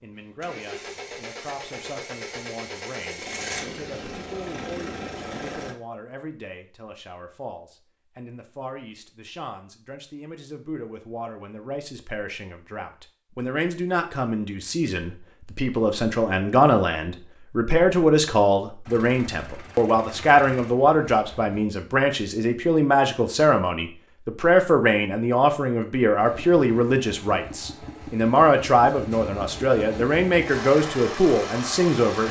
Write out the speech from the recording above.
In Mingrelia, when the crops are suffering from want of rain, they take a particularly holy pitch and dip it in water every day till a shower falls; and in the Far East the Shans drench the images of Buddha with water when the rice is perishing of drought. When the rains do not come in due season, the people of central Anganaland repair to what is called the Rain Temple, for while the scattering of the water drops by means of branches is a purely magical ceremony, the prayer for rain and the offering of beer are purely religious rites. In the Mara tribe of northern Australia, the rainmaker goes to a pool and sings over